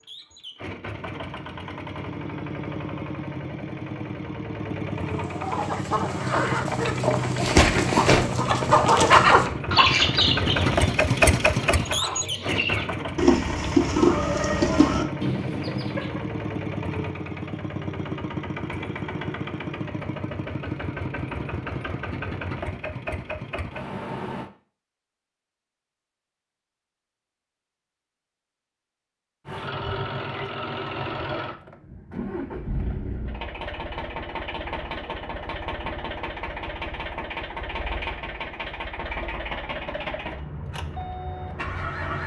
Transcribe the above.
(no speech)